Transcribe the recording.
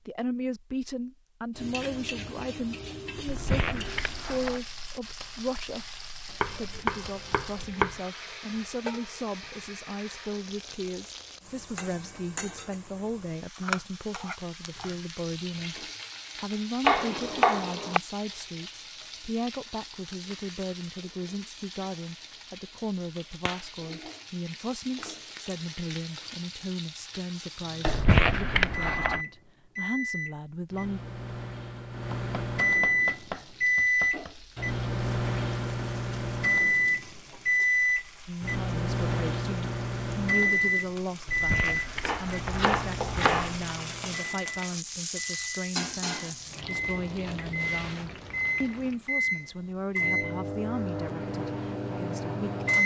The enemy is beaten, and tomorrow we shall drive him from the sacred soil of Russia," said Kutuzov, crossing himself, and he suddenly sobbed as his eyes filled with tears. This was Raévski, who had spent the whole day at the most important part of the field of Borodinó. Having run through different yards and side streets, Pierre got back with his little burden to the Gruzínski garden at the corner of the Povarskóy. "Reinforcements?" said Napoleon in a tone of stern surprise, looking at the adjutant, a handsome lad with long arms were very keen. He knew that it was a lost battle, and that the least accident might now, with the fight balanced on such a strained center, destroy him and his army. "Need reinforcements when they already have half the army directed against a weak